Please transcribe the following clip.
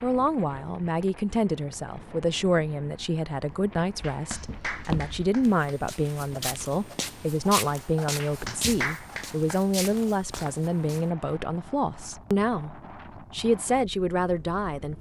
For a long while, Maggie contented herself with assuring him that she had had a good night's rest, and that she didn't mind about being on the vessel. It was not like being on the open sea. It was only a little less pleasant than being in a boat on the Floss. Now, she had said she would rather die than